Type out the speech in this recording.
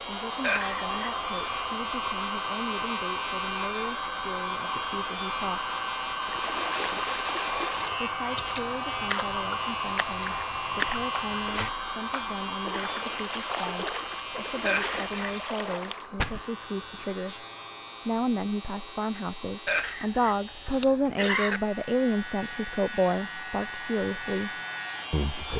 Working hard behind that coat, he would become his own living bait for the murderous fury of the people he fought. His sights clearly defined by the lights in front of him, the pair of primers centered them on the base of the creature's spine, just above its secondary shoulders, and quickly squeezed the trigger. Now and then he passed farmhouses, and dogs, puzzled and angered by the alien scent his coat bore, barked furiously.